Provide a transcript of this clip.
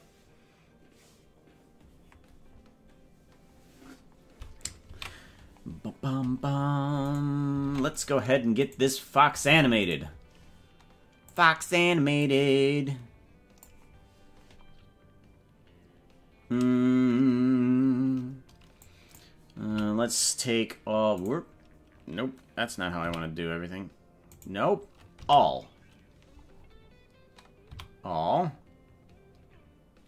Let's go ahead and get this fox animated. Fox animated. Let's take all... Nope, that's not how I want to do everything. Nope. All.